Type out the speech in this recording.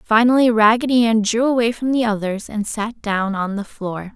Finally, Raggedy Ann drew away from the others and sat down on the floor.